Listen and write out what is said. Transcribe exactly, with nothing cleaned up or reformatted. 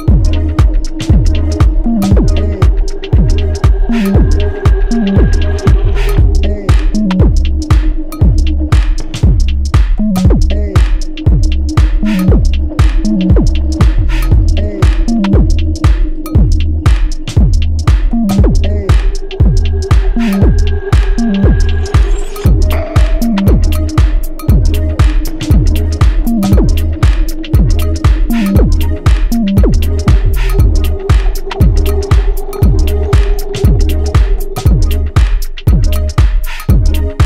(no speech)